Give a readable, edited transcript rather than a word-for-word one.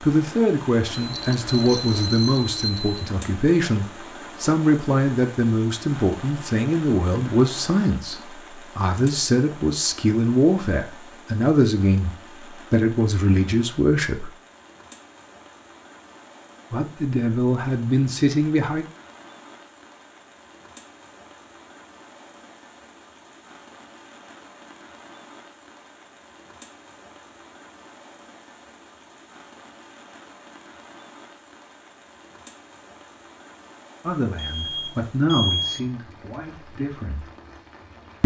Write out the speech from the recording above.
To the third question, as to what was the most important occupation, some replied that the most important thing in the world was science. Others said it was skill in warfare, and others again that it was religious worship. But the devil had been sitting behind. Other land, but now it seemed quite different.